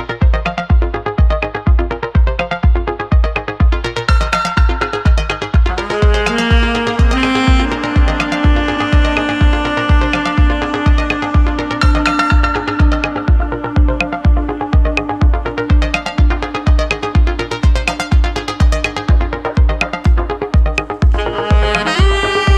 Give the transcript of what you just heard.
(no speech)